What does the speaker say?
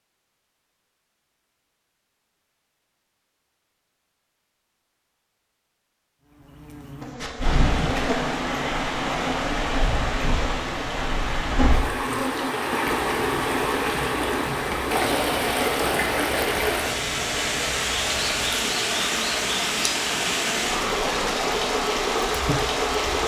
(no speech)